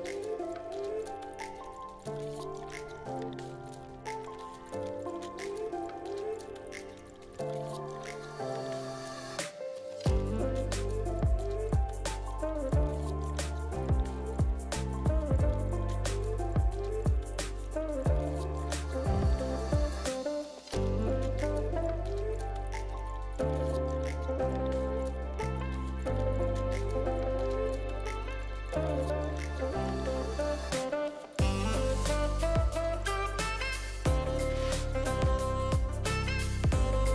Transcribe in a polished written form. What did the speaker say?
(no speech)